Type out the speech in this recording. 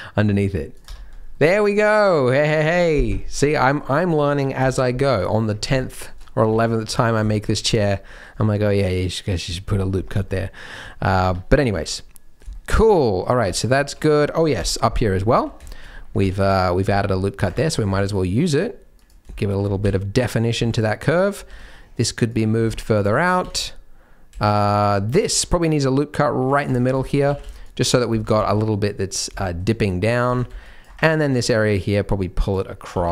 underneath it. There we go. Hey. See, I'm learning as I go. On the 10th or 11th time I make this chair, I'm like, oh yeah, you should put a loop cut there. But anyways, cool. All right, so that's good. Oh yes, up here as well. We've added a loop cut there, so we might as well use it. Give it a little bit of definition to that curve. This could be moved further out. This probably needs a loop cut right in the middle here, just so that we've got a little bit that's dipping down. And then this area here, probably pull it across.